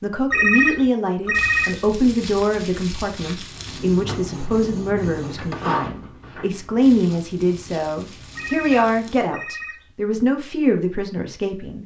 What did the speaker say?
Lecoq immediately alighted and opened the door of the compartment in which the supposed murderer was confined, exclaiming as he did so: "Here we are, get out." There was no fear of the prisoner escaping.